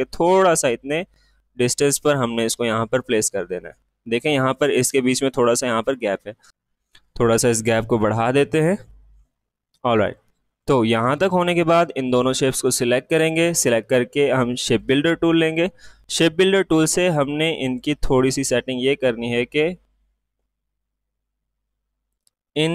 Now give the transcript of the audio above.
थोड़ा सा इतने डिस्टेंस पर हमने इसको यहाँ पर प्लेस कर देना है। देखें यहाँ पर इसके बीच में थोड़ा सा यहाँ पर गैप है, थोड़ा सा इस गैप को बढ़ा देते हैं। ऑलराइट, तो यहाँ तक होने के बाद इन दोनों शेप्स को सिलेक्ट करेंगे। सिलेक्ट करके हम शेप बिल्डर टूल लेंगे। शेप बिल्डर टूल से हमने इनकी थोड़ी सी सेटिंग ये करनी है कि